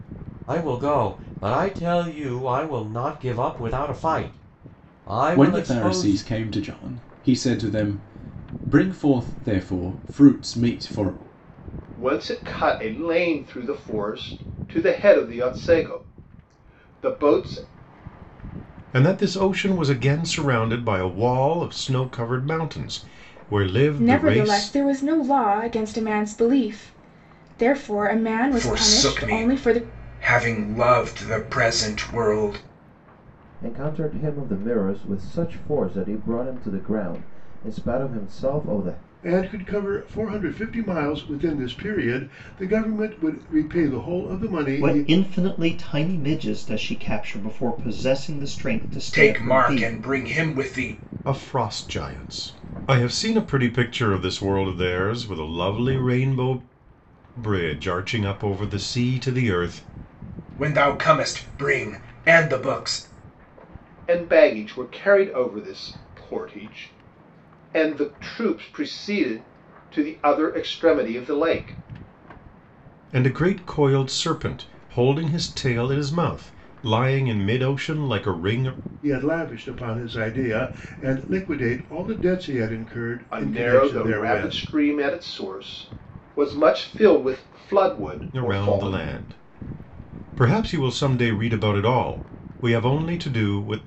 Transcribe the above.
I will go, but I tell you I will not give up without a fight. When the Pharisees came to John, he said to them, Bring forth, therefore, fruits meet for all. Whence it cut a lane through the forest to the head of the Otsego. The boats... And that this ocean was again surrounded by a wall of snow-covered mountains, where lived the race... Nevertheless, there was no law against a man's belief. Therefore, a man was punished only for the... having loved the present world. Encountered him of the mirrors with such force that he brought him to the ground, in spite of himself of the... And could cover 450 miles within this period, the government would repay the whole of the money... What infinitely tiny midges does she capture before possessing the strength to stay... Take Mark and bring him with thee. Of frost giants. I have seen a pretty picture of this world of theirs, with a lovely rainbow bridge arching up over the sea to the earth. When thou comest, bring, and the books. And baggage were carried over this portage, and the troops proceeded to the other extremity of the lake. And a great coiled serpent, holding his tail in his mouth, lying in mid-ocean like a ring. He had lavished upon his idea, and liquidate all the debts he had incurred. A narrow though rapid stream at its source was much filled with floodwood around the land. Perhaps you will some day read about it all. We have only to do with